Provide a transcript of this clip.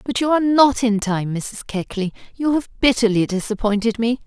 But you are not in time, Mrs. Keckley. You have bitterly disappointed me.